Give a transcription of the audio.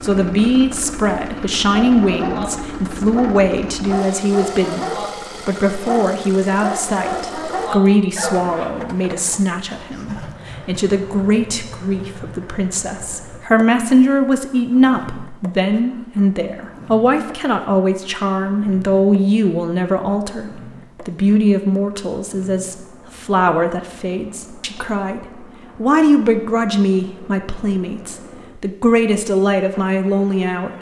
So the bee spread his shining wings and flew away to do as he was bidden. But before he was out of sight, Greedy Swallow made a snatch at him, and to the great grief of the princess, her messenger was eaten up then and there. A wife cannot always charm, and though you will never alter, the beauty of mortals is as a flower that fades. She cried, "Why do you begrudge me, my playmates, the greatest delight of my lonely hours?"